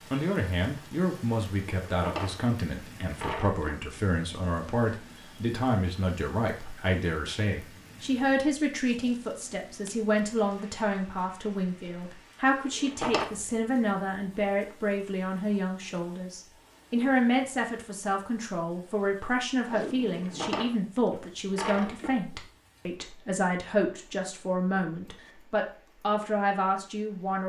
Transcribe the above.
On the other hand, Europe must be kept out of this continent, and for proper interference on our part, the time is not yet ripe, I dare say. She heard his retreating footsteps as he went along the towing path to Wingfield. How could she take the sin of another and bear it bravely on her young shoulders? In her immense effort for self-control, for repression of her feelings, she even thought that she was going to faint. As I had hoped just for a moment, but after I have asked you one